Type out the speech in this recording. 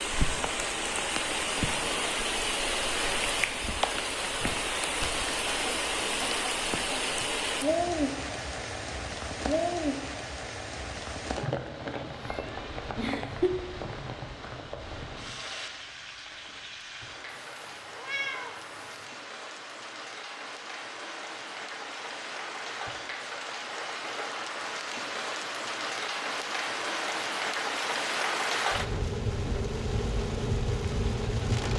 (no speech)